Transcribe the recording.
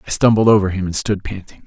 I stumbled over him and stood panting.